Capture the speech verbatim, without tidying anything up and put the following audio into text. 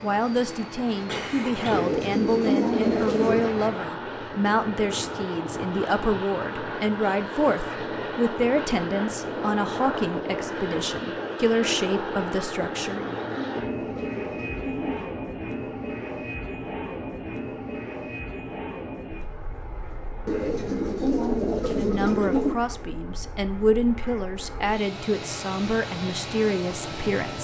While thus detained, he beheld Anne Boleyn and her royal lover mount their steeds in the upper ward and ride forth, with their attendants, on a hawking expedition, in the particular shape of the structure. A number of crossbeams and wooden pillars added to its somber and mysterious appearance.